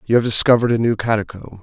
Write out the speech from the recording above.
You have discovered a new catacomb.